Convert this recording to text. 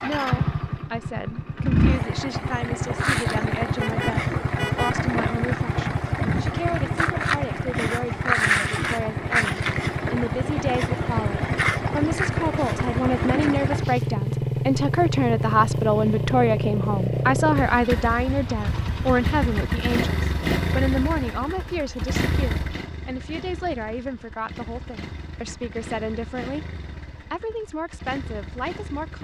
No, I said, confused that she should find me still seated down the edge of my bed, lost in my own reflections. She carried a secret heartache through the worried fortnight of Victoria's end, in the busy days that followed. For Mrs. Carr-Boldt had one of many nervous breakdowns, and took her turn at the hospital when Victoria came home. I saw her either dying or dead, or in heaven with the angels. But in the morning, all my fears had disappeared, and a few days later I even forgot the whole thing. Our speaker said indifferently, "Everything's more expensive. Life is more